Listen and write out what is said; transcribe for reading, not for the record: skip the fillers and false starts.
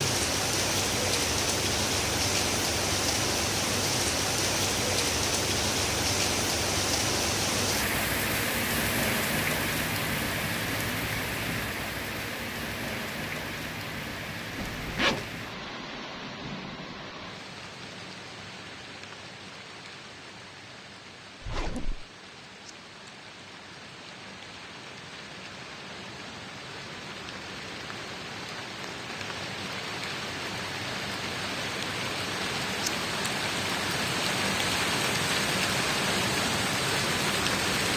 (no speech)